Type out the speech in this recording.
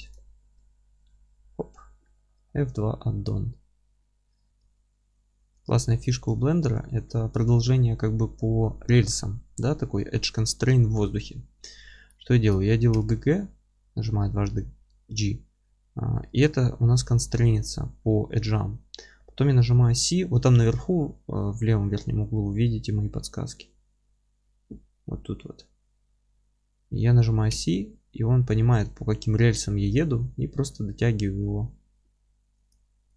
Оп. F2 аддон. Классная фишка у блендера — это продолжение как бы по рельсам, да, такой edge constraint в воздухе. Что я делаю? Я делаю GG, нажимаю дважды G, и это у нас констрейнится по эджам. Потом я нажимаю C, вот там наверху в левом верхнем углу вы видите мои подсказки. Вот тут вот. Я нажимаю C, и он понимает, по каким рельсам я еду, и просто дотягиваю его